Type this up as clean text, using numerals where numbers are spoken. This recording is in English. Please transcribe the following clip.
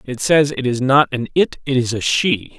It says it is not an it is a she.